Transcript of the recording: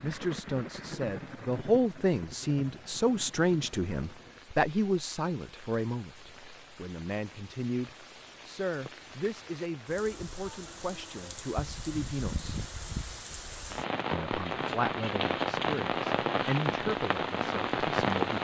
Mr. Stuntz said the whole thing seemed so strange to him that he was silent for a moment. When the man continued, "Sir, this is a very important question to us Filipinos." And upon the flat level of experience, and interpolating himself to some more